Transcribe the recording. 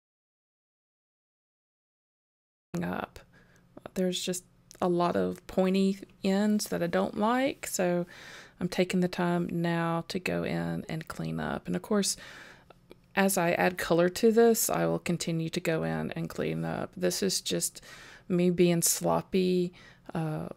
up. There's just a lot of pointy ends that I don't like, so I'm taking the time now to go in and clean up. And of course, as I add color to this, I will continue to go in and clean up. This is just me being sloppy